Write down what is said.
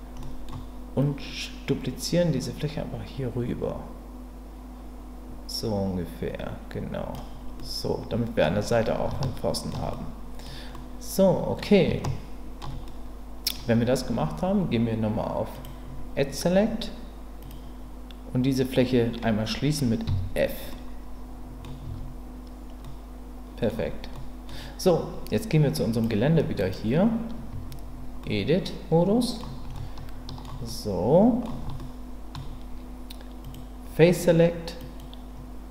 und duplizieren diese Fläche einfach hier rüber. So ungefähr, genau. So, damit wir an der Seite auch einen Pfosten haben. So, okay. Wenn wir das gemacht haben, gehen wir nochmal auf Add Select und diese Fläche einmal schließen mit F. Perfekt. So, jetzt gehen wir zu unserem Gelände wieder hier. Edit-Modus. So. Face Select.